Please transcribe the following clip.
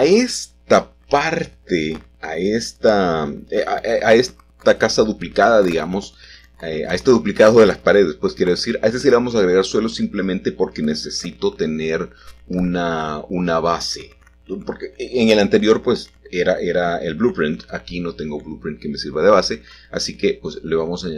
esta parte, a esta casa duplicada, digamos, a este duplicado de las paredes, pues quiero decir, a este sí le vamos a agregar suelo simplemente porque necesito tener una base. Porque en el anterior pues era el blueprint, aquí no tengo blueprint que me sirva de base, así que pues le vamos a